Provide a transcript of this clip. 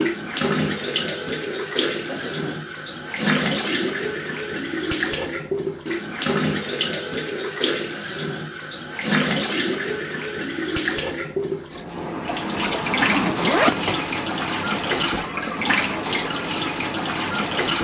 (no speech)